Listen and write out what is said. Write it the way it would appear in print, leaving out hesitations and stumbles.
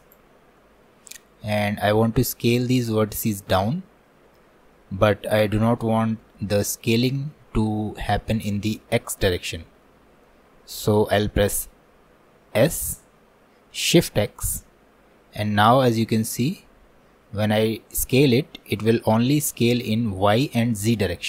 and I want to scale these vertices down, but I do not want the scaling to happen in the X direction. So I'll press S, Shift X, and now as you can see, when I scale it, it will only scale in Y and Z direction.